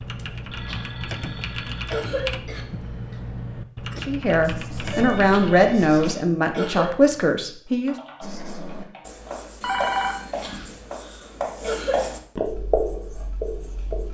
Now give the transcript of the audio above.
Tree hair, and a round red nose and mutton-chopped whiskers. He used